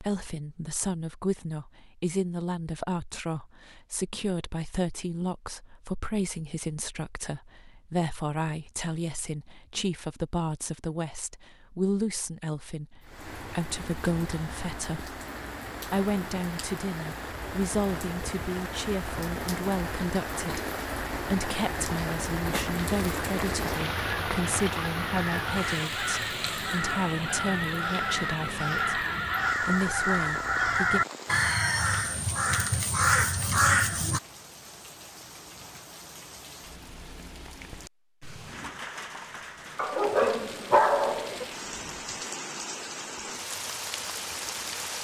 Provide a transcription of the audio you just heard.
Elphin, the son of Gwyddno, is in the land of Artro, secured by 13 locks for praising his instructor. Therefore I, Taliesin, chief of the bards of the west, will loosen Elphin out of a golden fetter. I went down to dinner, resolving to be cheerful and well conducted, and kept my resolution very creditably, considering how my head ached, and how internally wretched I felt. In this way,